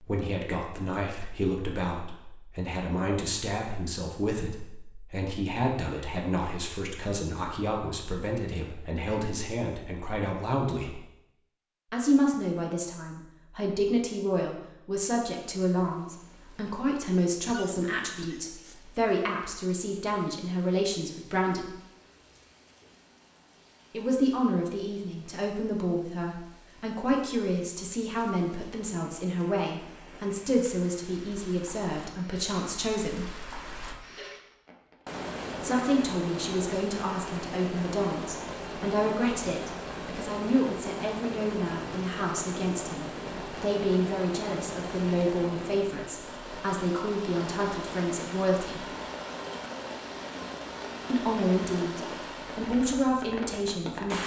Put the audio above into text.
When he had got the knife he looked about, and had a mind to stab himself with it, and he had done it had not his first cousin Achiabus prevented him, and held his hand, and cried out loudly. As you must know by this time, her dignity royal was subject to alarms, and quite her most troublesome attribute, very apt to receive damage in her relations with Brandon. It was the honour of the evening to open the ball with her, and quite curious to see how men put themselves in her way, and stood so as to be easily observed and perchance chosen. Something told me she was going to ask him to open the dance, and I regretted it, because I knew it would set every young man in the house against him, they being very jealous of the low-born favourites, as they called the untitled friends of royalty. An honour indeed, an autograph invitation from the